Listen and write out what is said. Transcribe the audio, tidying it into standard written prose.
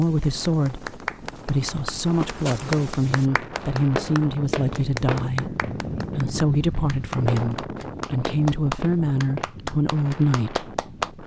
with his sword, but he saw so much blood go from him that he seemed he was likely to die, and so he departed from him, and came to a fair manor to an old knight,